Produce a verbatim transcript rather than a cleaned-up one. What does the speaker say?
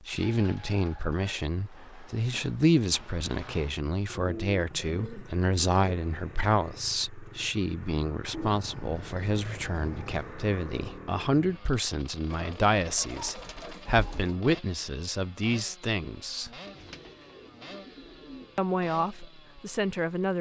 She even obtained permission that he should leave his prison occasionally for a day or two, and reside in her palace, she being responsible for his return to captivity. A hundred persons in my diocese have been witnesses of these things. Some way off, the center of another